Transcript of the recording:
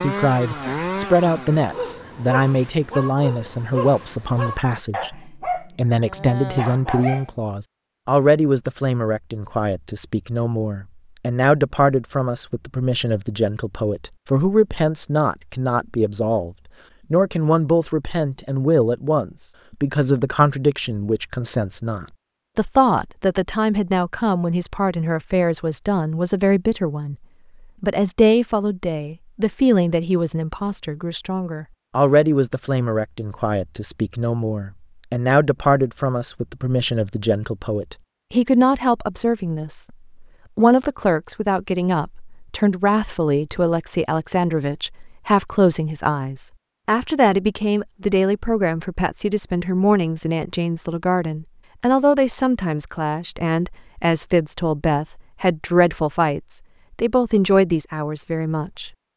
he cried, "Spread out the nets, that I may take the lioness and her whelps upon the passage," and then extended his unpitying claws. Already was the flame erect and quiet to speak no more, and now departed from us with the permission of the gentle poet. For who repents not cannot be absolved, nor can one both repent and will at once, because of the contradiction which consents not. The thought that the time had now come when his part in her affairs was done was a very bitter one, but as day followed day, the feeling that he was an impostor grew stronger. Already was the flame erect and quiet to speak no more, and now departed from us with the permission of the gentle poet. He could not help observing this. One of the clerks, without getting up, turned wrathfully to Alexey Alexandrovitch, half closing his eyes. After that it became the daily program for Patsy to spend her mornings in Aunt Jane's little garden, and although they sometimes clashed and, as Phibbs told Beth, had dreadful fights, they both enjoyed these hours very much.